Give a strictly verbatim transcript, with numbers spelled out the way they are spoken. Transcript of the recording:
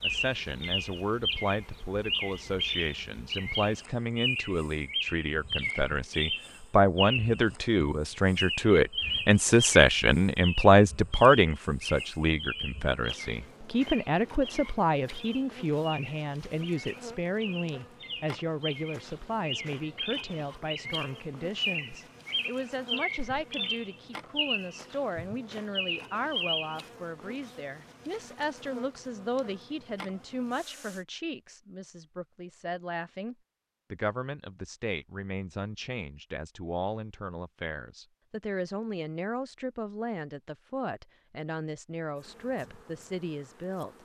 Accession as a word applied to political associations implies coming into a league, treaty, or confederacy by one hitherto a stranger to it, and secession implies departing from such league or confederacy. Keep an adequate supply of heating fuel on hand and use it sparingly, as your regular supplies may be curtailed by storm conditions. It was as much as I could do to keep cool in the store, and we generally are well off for a breeze there. Miss Esther looks as though the heat had been too much for her cheeks, Missus Brookley said, laughing. The government of the state remains unchanged as to all internal affairs. That there is only a narrow strip of land at the foot, and on this narrow strip the city is built.